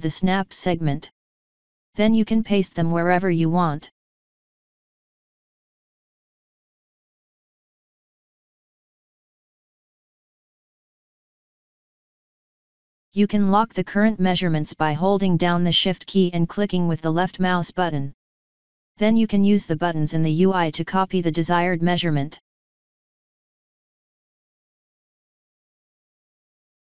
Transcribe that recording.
the snap segment. Then you can paste them wherever you want. You can lock the current measurements by holding down the Shift key and clicking with the left mouse button. Then you can use the buttons in the UI to copy the desired measurement.